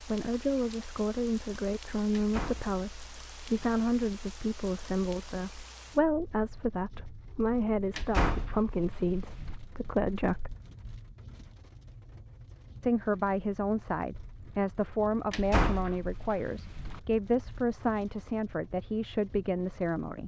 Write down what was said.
When Ojo was escorted into the great throne room of the palace, he found hundreds of people assembled there. "Well, as for that, my head is stuffed with pumpkin seeds," declared Jack, placing her by his own side, as the form of matrimony requires, gave this for a sign to Sanford that he should begin the ceremony.